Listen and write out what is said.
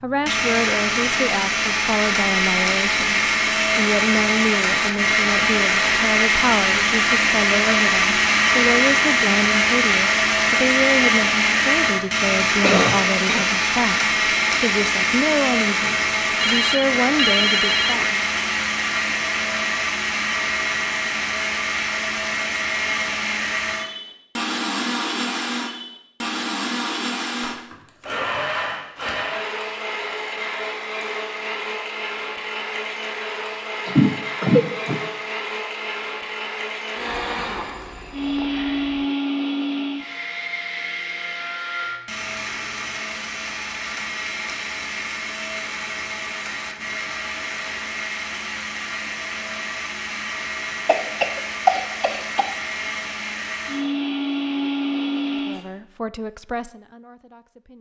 A rash word or a hasty act was followed by annihilation, and yet none knew what the nation might do of this terrible power which was suspended over them. The warriors were bland and courteous, but they really had nothing to say, they declared, beyond already published facts. Give yourself no uneasiness. To be sure, one day the big fight. For to express an unorthodox opinion